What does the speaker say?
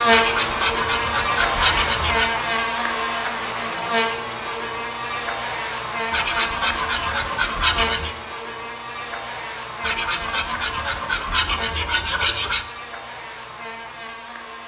(no speech)